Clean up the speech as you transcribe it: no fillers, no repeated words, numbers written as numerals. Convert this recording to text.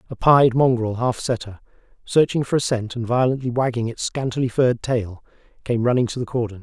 a pied mongrel half-setter, searching for a scent and violently wagging its scantily furred tail, came running to the cordon.